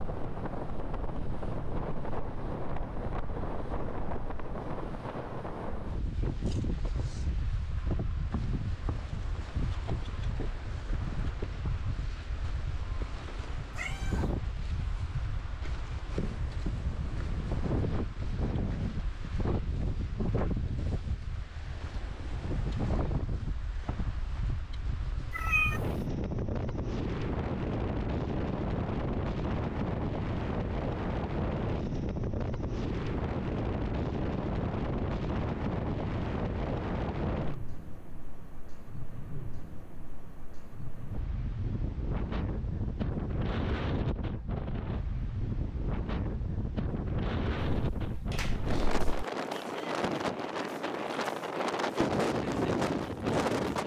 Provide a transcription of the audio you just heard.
(no speech)